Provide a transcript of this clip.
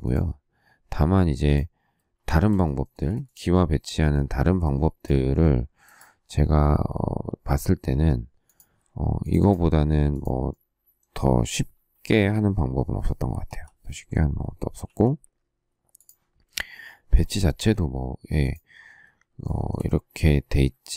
있고요. 다만 이제 다른 방법들, 기와 배치하는 다른 방법들을 제가 봤을 때는 이거보다는 뭐 더 쉽게 하는 방법은 없었던 것 같아요. 더 쉽게 하는 방법도 없었고, 배치 자체도 뭐 이렇게 돼 있지